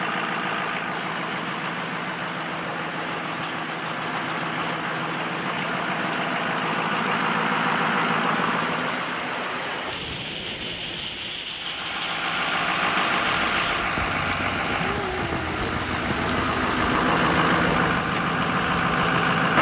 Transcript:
(no speech)